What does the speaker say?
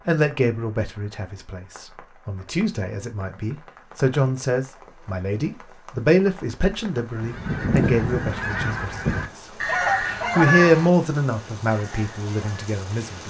and let Gabriel Betteridge have his place. On the Tuesday, as it might be, Sir John says, "My lady, the bailiff is pensioned liberally, and Gabriel Betteridge has got his place." We hear more than enough of married people living together miserably.